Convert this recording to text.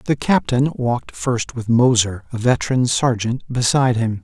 The captain walked first with Moser, a veteran sergeant, beside him.